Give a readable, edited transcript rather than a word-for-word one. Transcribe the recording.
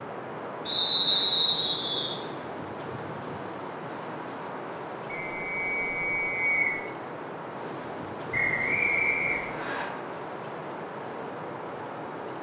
(no speech)